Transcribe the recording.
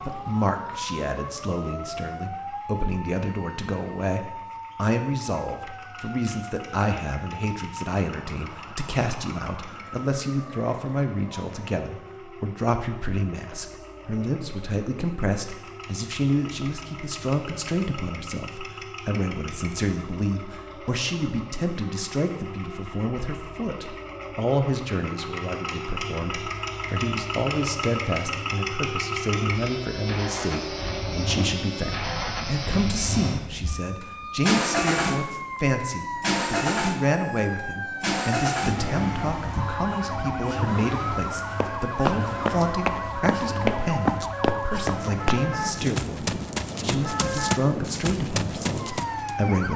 But mark," she added, slowly and sternly, opening the other door to go away, "I am resolved, for reasons that I have and hatreds that I entertain, to cast you out, unless you withdraw from my reach altogether, or drop your pretty mask." Her lips were tightly compressed, as if she knew that she must keep a strong constraint upon herself, I read what I sincerely believe, or she would be tempted to strike the beautiful form with her foot. All his journeys were ruggedly performed, for he was always steadfast in a purpose of saving money for Emily's sake when she should be found. "I have come to see you," she said, "James Steerforth. Fancy! The girl who ran away with him, and is the town talk of the commonest people of her native place. The bold, flaunting, practised companions of persons like James Steerforth. She must keep a strong constraint upon herself." I read what